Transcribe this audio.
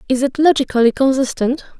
Is it logically consistent?